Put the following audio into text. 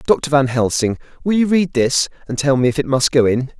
Dr. Van Helsing, will you read this and tell me if it must go in?